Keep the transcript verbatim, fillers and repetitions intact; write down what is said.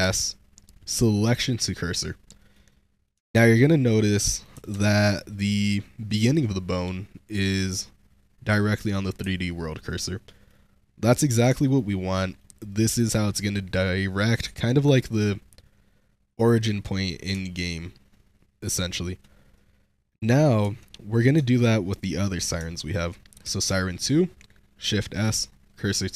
S selection to cursor. Now you're going to notice that the beginning of the bone is directly on the three D world cursor. That's exactly what we want. This is how it's going to direct, kind of like the origin point in game, essentially. Now we're going to do that with the other sirens we have. So siren two, shift S, cursor